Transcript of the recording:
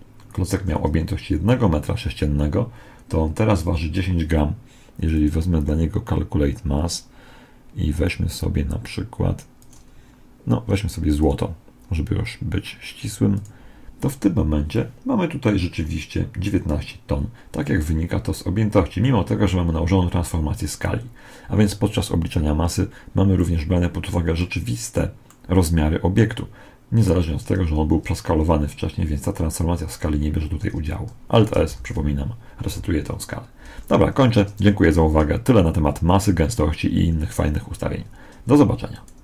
klocek miał objętość 1 metra sześciennego, to on teraz waży 10 gram. Jeżeli wezmę dla niego calculate mass i weźmy sobie na przykład, weźmy sobie złoto, żeby już być ścisłym, to w tym momencie mamy tutaj rzeczywiście 19 ton, tak jak wynika to z objętości, mimo tego, że mamy nałożoną transformację skali. A więc podczas obliczania masy mamy również brane pod uwagę rzeczywiste rozmiary obiektu, niezależnie od tego, że on był przeskalowany wcześniej, więc ta transformacja w skali nie bierze tutaj udziału. Alt-S, przypominam, resetuje tę skalę. Dobra, kończę. Dziękuję za uwagę. Tyle na temat masy, gęstości i innych fajnych ustawień. Do zobaczenia.